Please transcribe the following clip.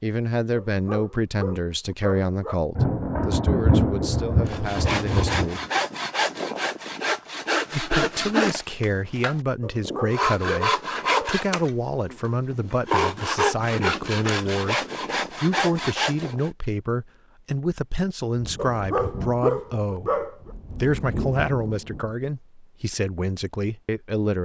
Even had there been no pretenders to carry on the cult, the Stuarts would still have passed into history. With punctilious care, he unbuttoned his gray cutaway, took out a wallet from under the button of the Society of Colonial Wars, drew forth a sheet of notepaper, and with a pencil inscribed Broad O. "There's my collateral, Mr. Cargan," he said whimsically, illiterate.